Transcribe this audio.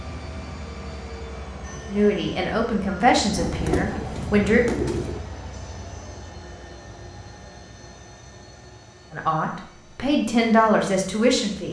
Nudity and open confessions appear when Drew paid $10 as tuition fee.